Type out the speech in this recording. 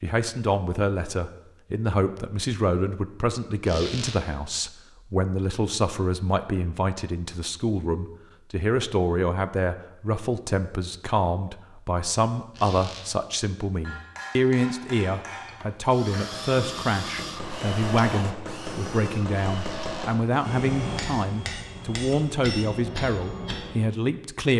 She hastened on with her letter, in the hope that Mrs. Rowland would presently go into the house, when the little sufferers might be invited into the schoolroom to hear a story or have their ruffled tempers calmed by some other such simple means. Experienced ear had told him at the first crash that his wagon was breaking down, and without having time to warn Toby of his peril, he had leaped clear